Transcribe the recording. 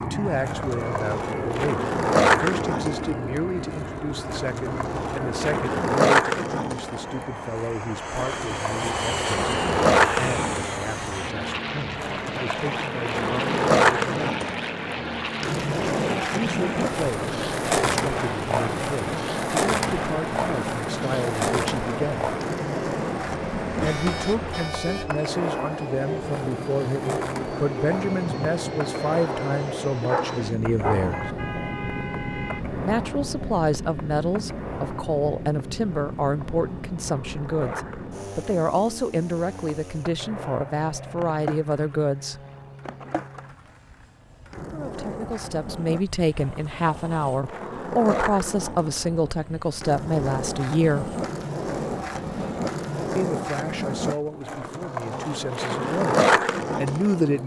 Two acts were about to be made. The first existed merely to introduce the second, and the second merely to introduce the stupid fellow whose part was merely and, afterwards ascertained, was taken by the these written plays, constructed in one place, to depart far from the style in which he began. And he took and sent messes unto them from before him, but Benjamin's mess was 5 times so much as any of theirs. Natural supplies of metals, of coal, and of timber are important consumption goods, but they are also indirectly the condition for a vast variety of other goods. A number of technical steps may be taken in half an hour, or a process of a single technical step may last a year. In a flash, I saw what was before me in 2 senses at once, and knew that it